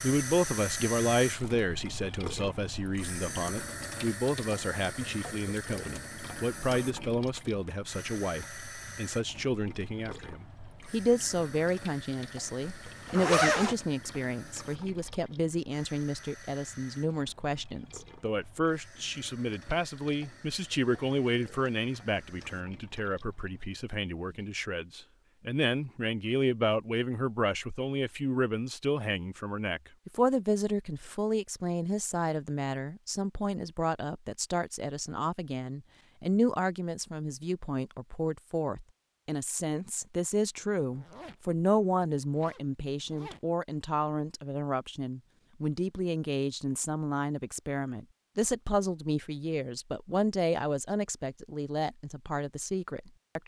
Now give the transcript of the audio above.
We would both of us give our lives for theirs, he said to himself as he reasoned upon it. We both of us are happy chiefly in their company. What pride this fellow must feel to have such a wife, and such children taking after him. He did so very conscientiously, and it was an interesting experience, for he was kept busy answering Mr. Edison's numerous questions. Though at first she submitted passively, Mrs. Cheever only waited for Annie's back to be turned to tear up her pretty piece of handiwork into shreds, and then ran gaily about, waving her brush with only a few ribbons still hanging from her neck. Before the visitor can fully explain his side of the matter, some point is brought up that starts Edison off again, and new arguments from his viewpoint are poured forth. In a sense, this is true, for no one is more impatient or intolerant of interruption when deeply engaged in some line of experiment. This had puzzled me for years, but one day I was unexpectedly let into part of the secret.